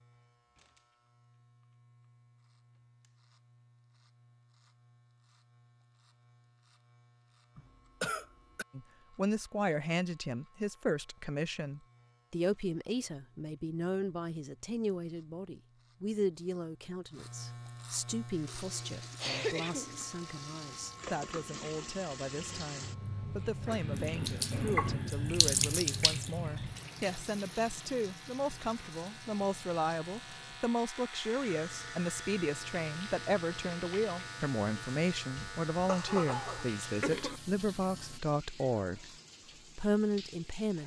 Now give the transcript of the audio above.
When the squire handed him his first commission. The opium eater may be known by his attenuated body, withered yellow countenance, stooping posture, glassy sunken eyes. That was an old tale by this time, but the flame of anger threw it into lurid relief once more. Yes, and the best too, the most comfortable, the most reliable, the most luxurious, and the speediest train that ever turned a wheel. For more information or to volunteer, please visit LibriVox.org. Permanent impairment